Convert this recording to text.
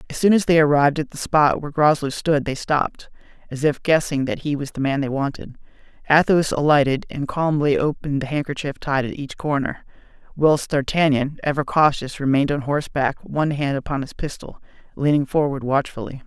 As soon as they arrived at the spot where Groslow stood, they stopped, as if guessing that he was the man they wanted. Athos alighted and calmly opened the handkerchief tied at each corner, whilst D'Artagnan, ever cautious, remained on horseback, one hand upon his pistol, leaning forward watchfully.